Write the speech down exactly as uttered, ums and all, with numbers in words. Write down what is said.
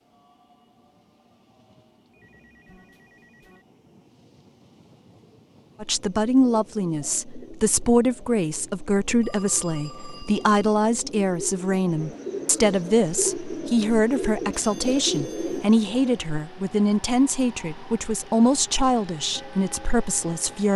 Watch the budding loveliness, the sportive grace of Gertrude Eversley, the idolized heiress of Raynham. Instead of this, he heard of her exaltation, and he hated her with an intense hatred which was almost childish in its purposeless fury.